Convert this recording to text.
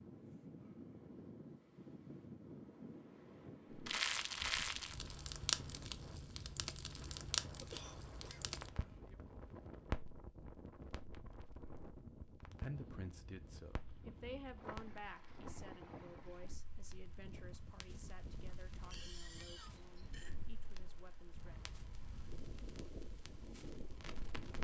And the prince did so. "If they have gone back," he said in a low voice, as the adventurous party sat together talking in a low tone, each with his weapons ready.